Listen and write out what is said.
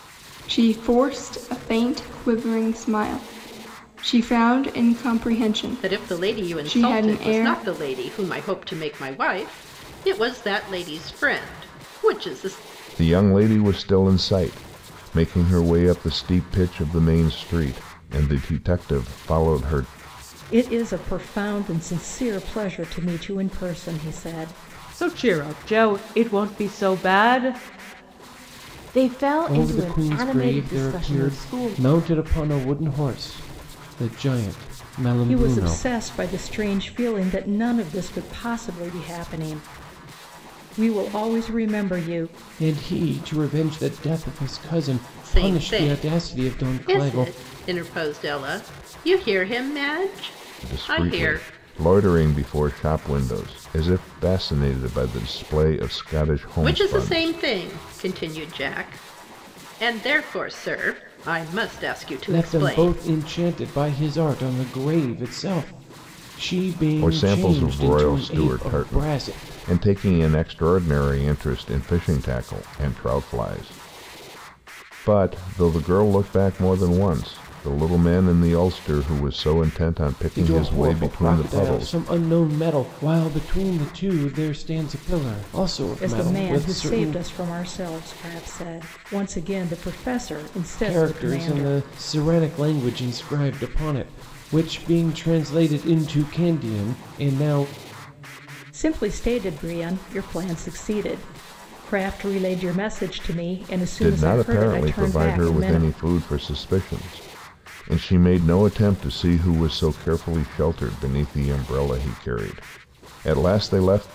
She forced a faint, quivering smile. She frowned in comprehension. That if the lady you insulted was not the lady whom I hoped to make my wife, it was that lady's friend, which is The young lady was still in sight, making her way up the steep pitch of the main street, and the detective followed her. "It is a profound and sincere pleasure to meet you in person," he said. "So cheer up, Joe. It won't be so bad." They fell into an animated discussion of school. Mounted upon a wooden horse, the giant Malambruno. He was obsessed by the strange feeling that none of this could possibly be happening. "We will always remember you." And he, to revenge the death of his cousin, punished the audacity of Don Clivo. "Is it?" interposed Ella. "You hear him, Madge?" I hear. Loitering before shop windows, as if fascinated by the display of Scottish homespuns. "Which is the same thing," continued Jack. "And therefore, sir, I must ask you to explain." Left them both enchanted by his art on the grave itself. She being or samples of Royal Stewart tartan, and taking an extraordinary interest in fishing tackle and trout flies. But, though the girl looked back more than once, the little man in the ulster who was so intent on picking his way between the puddles, some unknown metal, while between the two there stands a pillar, also of metal. As the man who saved us from ourselves, perhaps said. Once again the professor, instead of the commander. Characters in the Saronic language inscribed upon it, which being translated into Candian, and now... Simply stated, Brienne, your plan succeeded. Kraft relayed your message to me, and as soon as I heard it, I turned back. Did not apparently provide her with any food for suspicions, and she made no attempt to see who was so carefully sheltered beneath the umbrella he carried. At last they left